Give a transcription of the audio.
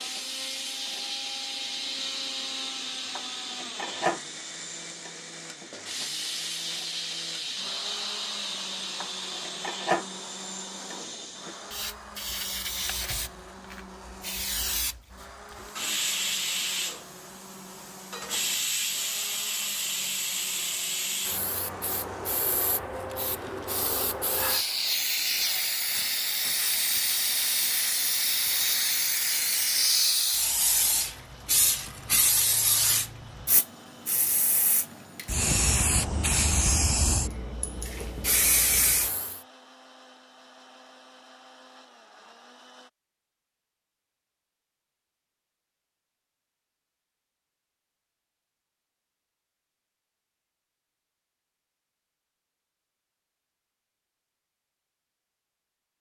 (no speech)